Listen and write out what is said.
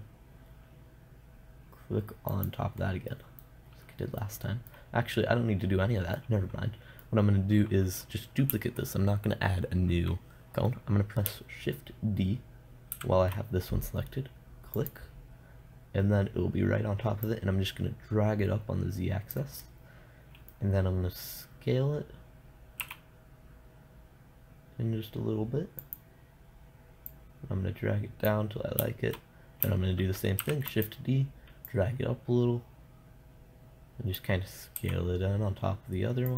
click on top of that again, like I did last time. Actually, I don't need to do any of that, never mind. What I'm going to do is just duplicate this. I'm not going to add a new cone. I'm going to press Shift D while I have this one selected, click, and then it will be right on top of it, and I'm just going to drag it up on the Z-axis, and then I'm going to scale it in just a little bit. I'm going to drag it down till I like it, and I'm going to do the same thing, Shift D, drag it up a little, and just kind of scale it in on top of the other one.